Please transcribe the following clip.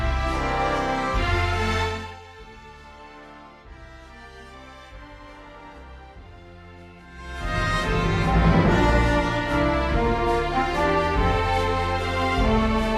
(no speech)